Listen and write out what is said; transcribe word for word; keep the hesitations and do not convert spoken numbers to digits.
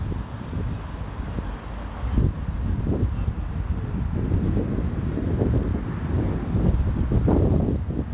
(no speech)